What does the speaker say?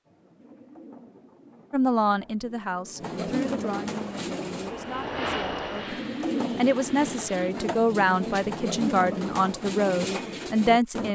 From the lawn into the house, through the drawing-room window, it was not as yet open, and it was necessary to go round by the kitchen garden on to the road, and thence in